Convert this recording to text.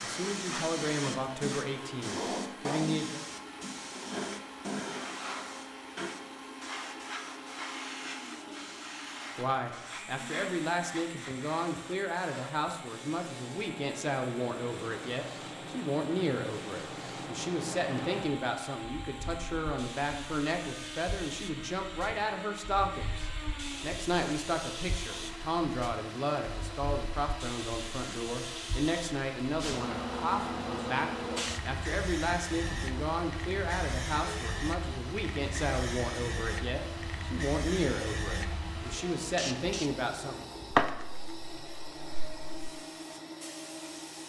Signature telegram of October 18th, giving the Why, after every last nick had been gone clear out of the house for as much as a week, Aunt Sally warn't over it yet. She warn't near over it. And she was setting thinking about something. You could touch her on the back of her neck with a feather and she would jump right out of her stockings. Next night we stuck a picture with Tom drawed in blood and skull and crossbones on the front door. And next night another one of a coffin was back. After every last nick had been gone clear out of the house for as much as a week, Aunt Sally warn't over it yet. She warn't near over it. She was setting thinking about something.